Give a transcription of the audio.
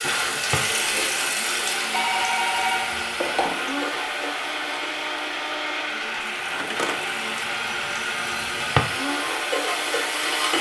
(no speech)